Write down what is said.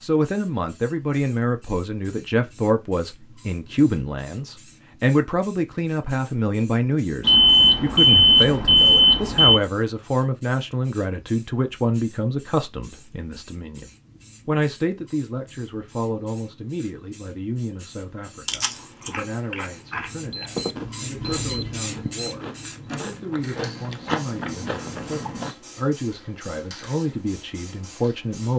So within a month, everybody in Mariposa knew that Jeff Thorpe was in Cuban lands and would probably clean up $500,000 by New Year's. You couldn't have failed to know it. This, however, is a form of national ingratitude to which one becomes accustomed in this dominion. When I state that these lectures were followed almost immediately by the Union of South Africa, the Banana Rights in Trinidad, and the Turco-Italian War, I hope the reader can form some idea of the purpose, arduous contrivance only to be achieved in fortunate moments.